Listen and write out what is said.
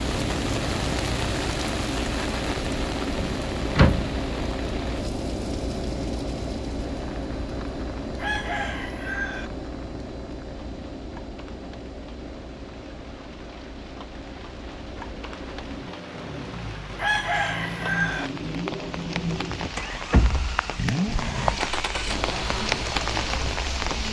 (no speech)